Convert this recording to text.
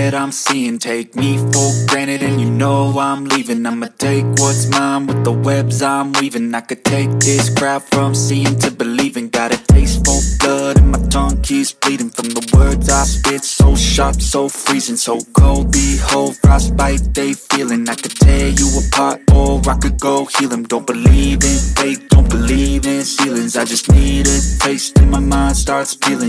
that I'm seeing. Take me for granted and you know I'm leaving. I'ma take what's mine with the webs I'm weaving. I could take this crowd from seeing to believing. Got a taste for blood and my tongue keeps bleeding from the words I spit. So sharp, so freezing, so cold. Behold, frostbite they feeling. I could tear you apart or I could go heal them. Don't believe in fate, don't believe in ceilings. I just need a taste and my mind starts peeling.